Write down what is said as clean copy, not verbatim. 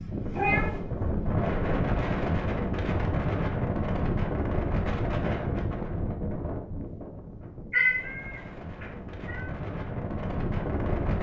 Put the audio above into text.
(no speech)